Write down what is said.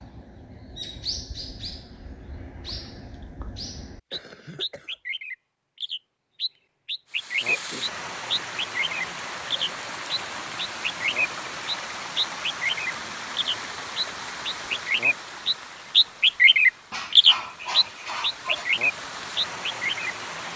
(no speech)